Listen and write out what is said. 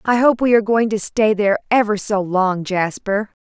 I hope we are going to stay there ever so long, Jasper.